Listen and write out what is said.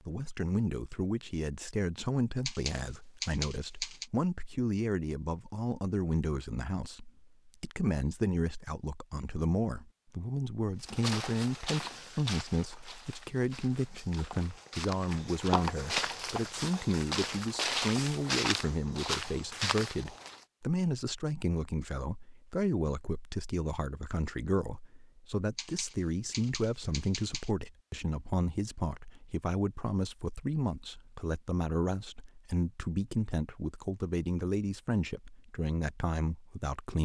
The western window through which he had stared so intently has, I noticed, one peculiarity above all other windows in the house. It commands the nearest outlook onto the moor. The woman's words came with an intense earnestness which carried conviction with them. His arm was round her, but it seemed to me that she was straining away from him with her face averted. The man is a striking-looking fellow, very well equipped to steal the heart of a country girl, so that this theory seemed to have something to support it. Upon his part, if I would promise for 3 months to let the matter rest, and to be content with cultivating the lady's friendship during that time without claim.